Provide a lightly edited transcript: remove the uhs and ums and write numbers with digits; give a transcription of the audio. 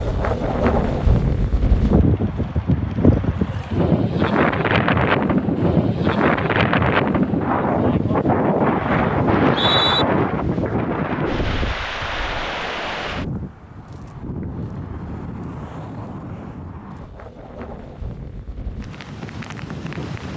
(no speech)